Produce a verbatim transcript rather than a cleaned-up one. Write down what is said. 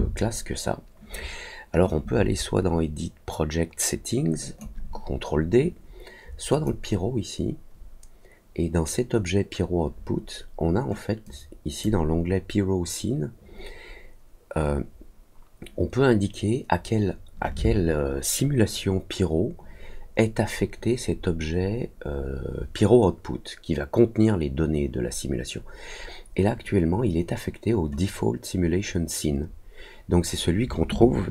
classe que ça. Alors on peut aller soit dans Edit Project Settings, contrôle D, soit dans le Pyro ici. Et dans cet objet Pyro Output, on a en fait ici dans l'onglet Pyro Scene, euh, on peut indiquer à quelle, à quelle euh, simulation Pyro est affecté cet objet euh, Pyro Output qui va contenir les données de la simulation. Et là actuellement il est affecté au Default Simulation Scene. Donc c'est celui qu'on trouve